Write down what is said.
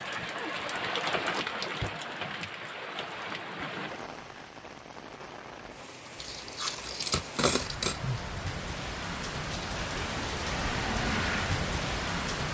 (no speech)